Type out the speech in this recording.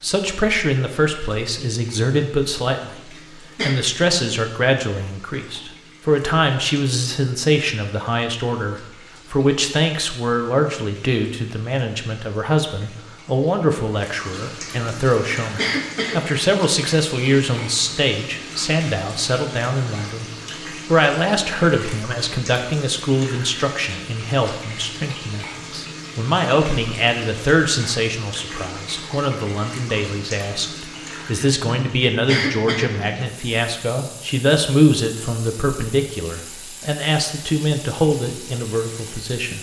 Such pressure in the first place is exerted but slightly, and the stresses are gradually increased. For a time she was a sensation of the highest order, for which thanks were largely due to the management of her husband, a wonderful lecturer and a thorough showman. After several successful years on the stage, Sandow settled down in London, where I last heard of him as conducting a school of instruction in health and strength methods. When my opening added a third sensational surprise, one of the London dailies asked, "Is this going to be another Georgia magnet fiasco?" She thus moves it from the perpendicular and asks the two men to hold it in a vertical position.